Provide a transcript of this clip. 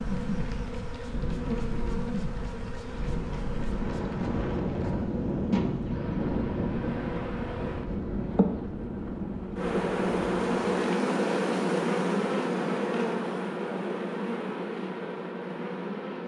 (no speech)